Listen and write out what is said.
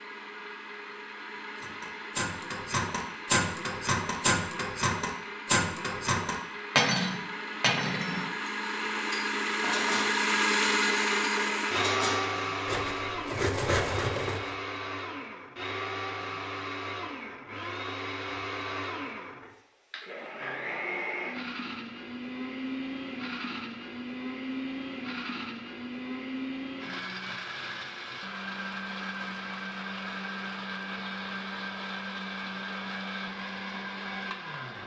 (no speech)